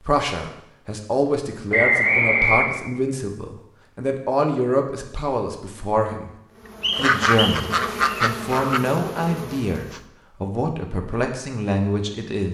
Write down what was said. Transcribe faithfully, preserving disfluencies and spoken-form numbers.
Prussia has always declared that Bonaparte is invincible, and that all Europe is powerless before him. The Germans can form no idea of what a perplexing language it is.